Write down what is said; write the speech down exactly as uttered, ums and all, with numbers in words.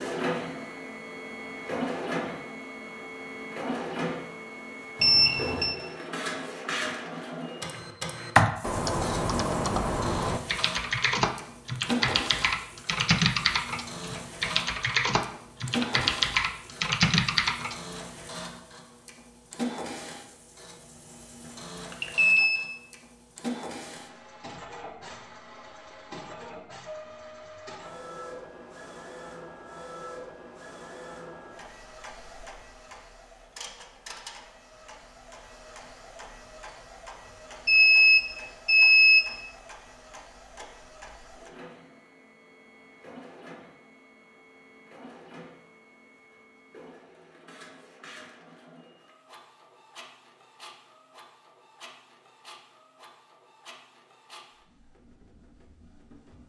(no speech)